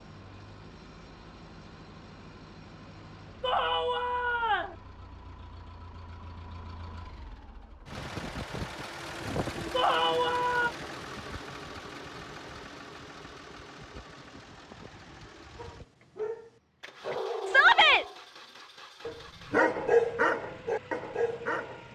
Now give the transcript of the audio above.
Boa! Boa! Stop it!